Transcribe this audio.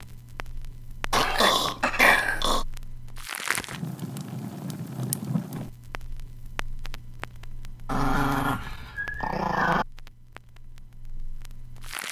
(no speech)